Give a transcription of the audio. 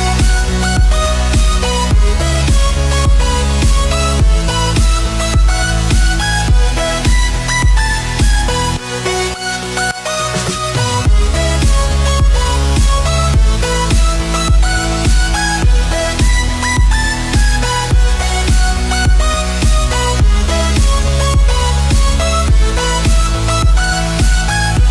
(no speech)